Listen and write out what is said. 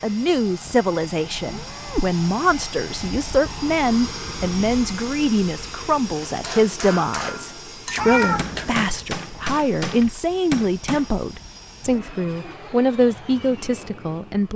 a new civilization, when monsters usurp men and men's greediness crumbles at his demise. Shriller, faster, higher, insanely tempoed. Through one of those egotistical and